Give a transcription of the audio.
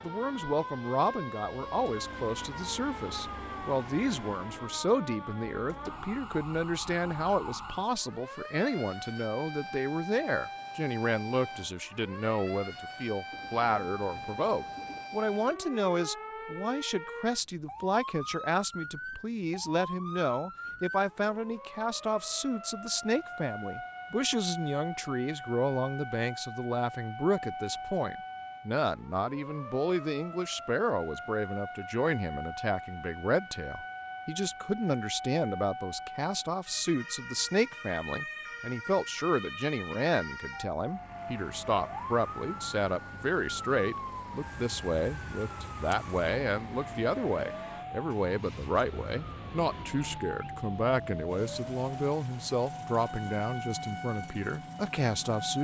The worms Welcome Robin got were always close to the surface, while these worms were so deep in the earth that Peter couldn't understand how it was possible for anyone to know that they were there. Jenny Wren looked as if she didn't know whether to feel flattered or provoked. "What I want to know is, why should Cresty the Flycatcher ask me to please let him know if I found any cast-off suits of the snake family?" Bushes and young trees grow along the banks of the Laughing Brook at this point. None, not even Bully the English Sparrow, was brave enough to join him in attacking Big Redtail. He just couldn't understand about those cast-off suits of the snake family, and he felt sure that Jenny Wren could tell him. Peter stopped abruptly, sat up very straight, looked this way, looked that way, and looked the other way. Every way but the right way. "Not too scared to come back anyway," said Longbill, himself dropping down just in front of Peter. "A cast-off suit